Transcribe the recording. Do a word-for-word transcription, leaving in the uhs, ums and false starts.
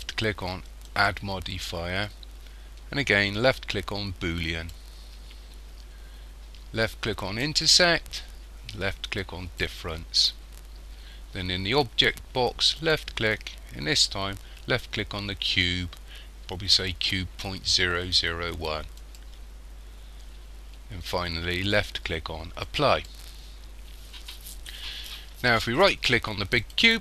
click on Add Modifier, and again left click on Boolean, left click on Intersect, left click on Difference. Then in the object box, left click, and this time left click on the cube, probably say cube zero point zero zero one, and finally left click on Apply. Now if we right click on the big cube,